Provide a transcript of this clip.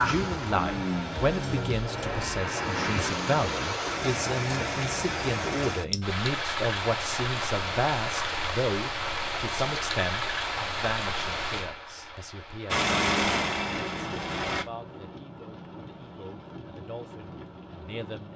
Human life, when it begins to possess intrinsic value, is an incipient order in the midst of what seems a vast, though, to some extent, vanishing chaos, as Europeans say. It's the talk about the ego and the dolphin, and near them